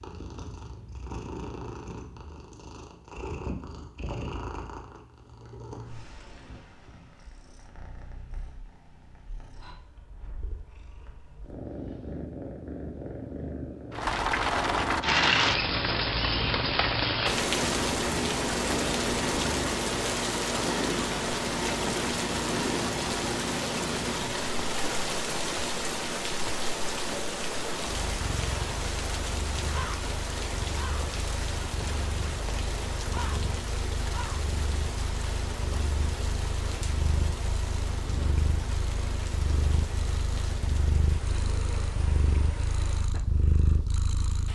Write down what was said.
(no speech)